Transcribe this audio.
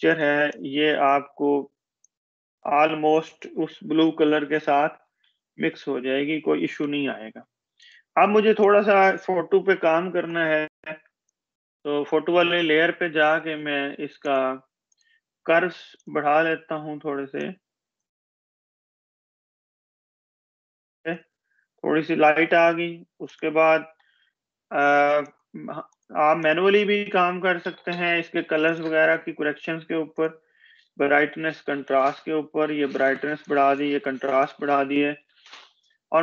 Picture है ये आपको ऑलमोस्ट उस ब्लू कलर के साथ मिक्स हो जाएगी, कोई इशू नहीं आएगा। अब मुझे थोड़ा सा फोटो पे काम करना है, तो फोटो वाले लेयर पे जाके मैं इसका कर्व्स बढ़ा लेता हूँ थोड़े से, थोड़ी सी लाइट आ गई। उसके बाद आप मैनुअली भी काम कर सकते हैं इसके कलर्स वगैरह की करेक्शंस के ऊपर, ब्राइटनेस कंट्रास्ट के ऊपर। ये ब्राइटनेस बढ़ा दी, ये कंट्रास्ट बढ़ा दिए, और